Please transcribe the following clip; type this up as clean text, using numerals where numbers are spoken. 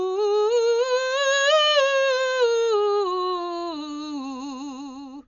(no speech)